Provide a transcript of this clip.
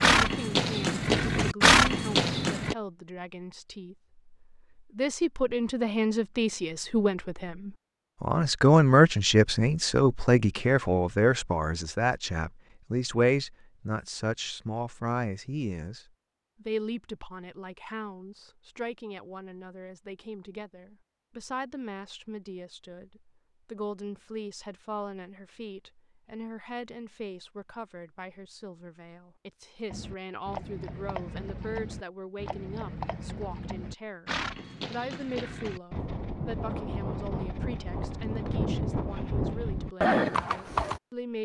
the gleaming helmet that held the dragon's teeth. This he put into the hands of Theseus, who went with him. Honest-going merchant ships ain't so plaguey careful of their spars as that chap. Leastways, not such small fry as he is. They leaped upon it like hounds, striking at one another as they came together. Beside the mast Medea stood. The golden fleece had fallen at her feet, and her head and face were covered by her silver veil. Its hiss ran all through the grove, and the birds that were wakening up squawked in terror. But Ivan made a fool of, that Buckingham was only a pretext, and that Guiche is the one who is really to blame.